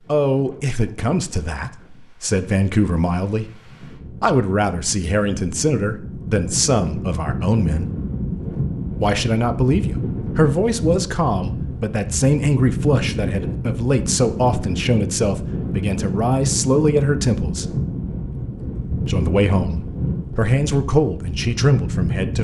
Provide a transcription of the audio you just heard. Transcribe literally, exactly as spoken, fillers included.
"Oh, if it comes to that," said Vancouver mildly, "I would rather see Harrington Senator than some of our own men." "Why should I not believe you?" Her voice was calm, but that same angry flush that had of late so often shown itself began to rise slowly at her temples. So on the way home, her hands were cold and she trembled from head to